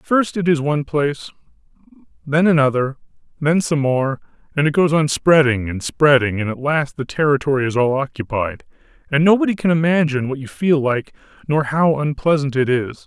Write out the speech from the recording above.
First it is one place, then another, then some more, and it goes on spreading, and at last the territory is all occupied, and nobody can imagine what you feel like, nor how unpleasant it is.